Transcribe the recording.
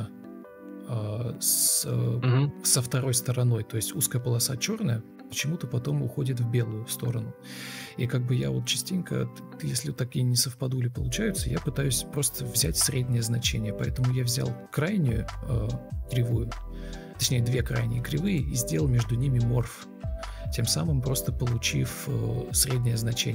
со второй стороной, то есть узкая полоса черная, почему-то потом уходит в белую сторону. И как бы я вот частенько, если такие не совпадули получаются, я пытаюсь просто взять среднее значение. Поэтому я взял крайнюю кривую, точнее две крайние кривые, и сделал между ними морф, тем самым просто получив среднее значение.